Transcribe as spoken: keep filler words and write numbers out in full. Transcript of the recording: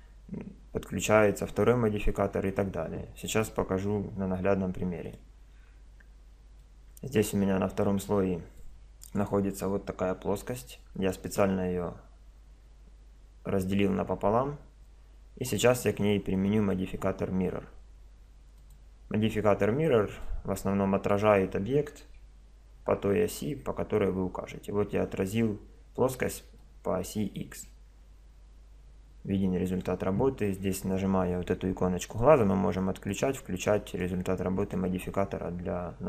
подключается второй модификатор и так далее. Сейчас покажу на наглядном примере. Здесь у меня на втором слое находится вот такая плоскость. Я специально ее разделил напополам. И сейчас я к ней применю модификатор Mirror. Модификатор Mirror в основном отражает объект по той оси, по которой вы укажете. Вот я отразил плоскость по оси X. Виден результат работы. Здесь, нажимая вот эту иконочку глаза, мы можем отключать, включать результат работы модификатора для